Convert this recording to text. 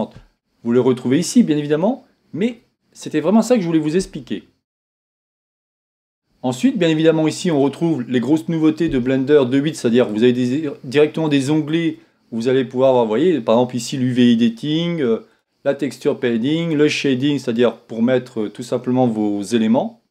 Vous le retrouvez ici, bien évidemment, mais c'était vraiment ça que je voulais vous expliquer. Ensuite, bien évidemment, ici, on retrouve les grosses nouveautés de Blender 2.8, c'est-à-dire vous avez directement des onglets où vous allez pouvoir avoir, vous voyez, par exemple ici, l'UV Editing, la Texture Padding, le Shading, c'est-à-dire pour mettre tout simplement vos éléments.